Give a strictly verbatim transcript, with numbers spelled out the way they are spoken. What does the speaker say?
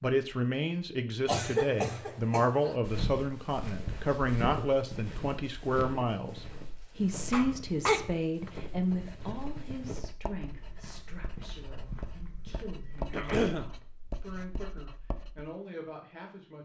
but its remains exist today, the marvel of the southern continent, covering not less than twenty square miles. He seized his spade and with all his strength struck Shiro and killed him. And only about half as much